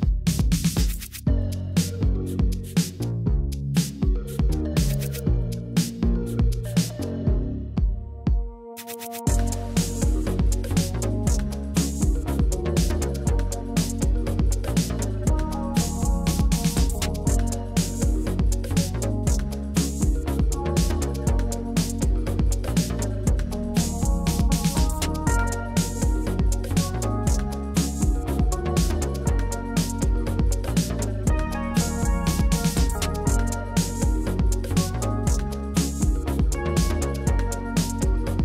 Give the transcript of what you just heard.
(no speech)